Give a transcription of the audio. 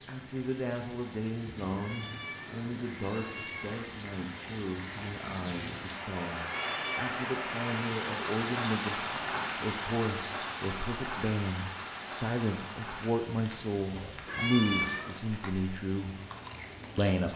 After the dazzle of day is gone, only the dark, dark night shows my eyes the stars. After the clangour of organ majestic, or chorus, or perfect band, silent athwart my soul moves the symphony true. Playing a